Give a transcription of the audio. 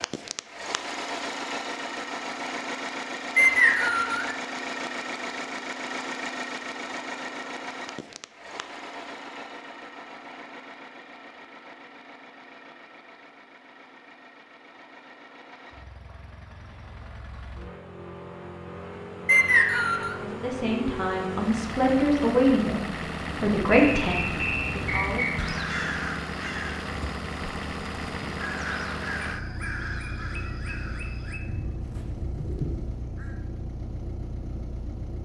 At the same time, on the splendors awaiting them, for the great tent,